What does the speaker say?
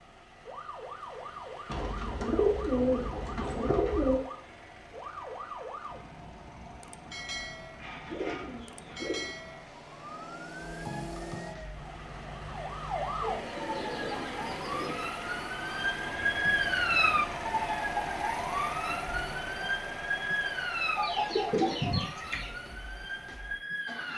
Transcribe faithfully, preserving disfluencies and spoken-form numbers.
(no speech)